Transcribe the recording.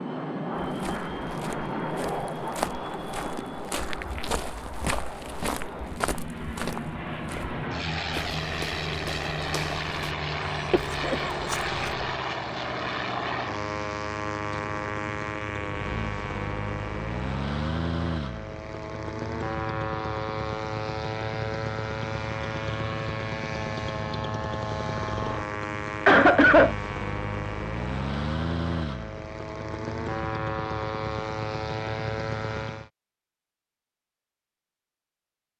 (no speech)